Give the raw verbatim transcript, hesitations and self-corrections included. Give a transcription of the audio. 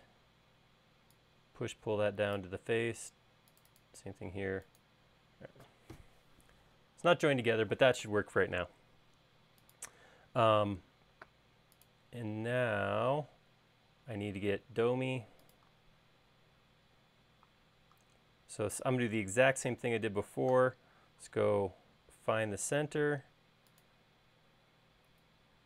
push pull that down to the face. Same thing here. It's not joined together, but that should work for right now. Um, and now I need to get Domi. So I'm going to do the exact same thing I did before. Let's go find the center.